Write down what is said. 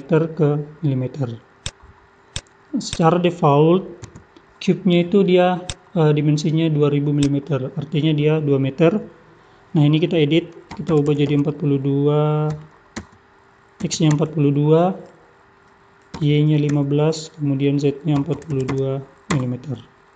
ke milimeter. Secara default cube-nya itu dia dimensinya 2000 mm, artinya dia 2 meter. Nah ini kita edit, kita ubah jadi 42, X nya 42, Y nya 15, kemudian Z nya 42 mm.